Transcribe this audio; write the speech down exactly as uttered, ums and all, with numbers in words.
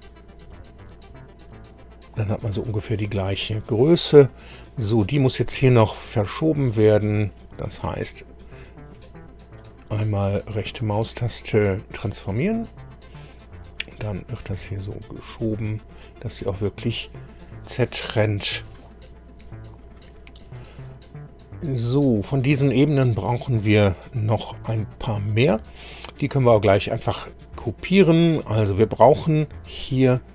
Dann hat man so ungefähr die gleiche Größe. So, die muss jetzt hier noch verschoben werden. Das heißt, einmal rechte Maustaste transformieren. Und dann wird das hier so geschoben, dass sie auch wirklich zertrennt. So, von diesen Ebenen brauchen wir noch ein paar mehr. Die können wir auch gleich einfach kopieren. Also wir brauchen hier